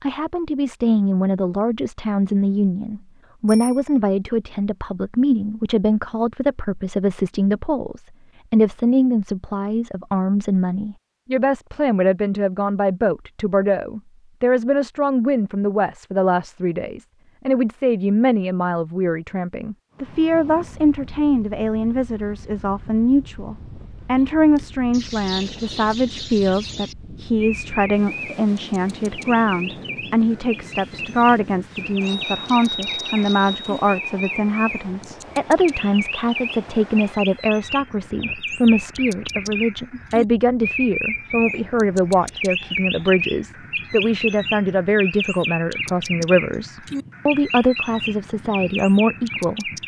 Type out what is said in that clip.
I happened to be staying in one of the largest towns in the Union when I was invited to attend a public meeting which had been called for the purpose of assisting the Poles and of sending them supplies of arms and money. Your best plan would have been to have gone by boat to Bordeaux. There has been a strong wind from the west for the last 3 days, and it would save you many a mile of weary tramping. The fear thus entertained of alien visitors is often mutual. Entering a strange land, the savage feels that he is treading enchanted ground, and he takes steps to guard against the demons that haunt it and the magical arts of its inhabitants. At other times, Catholics have taken the side of aristocracy from a spirit of religion. I had begun to fear, from what we heard of the watch they are keeping at the bridges, that we should have found it a very difficult matter of crossing the rivers. All the other classes of society are more equal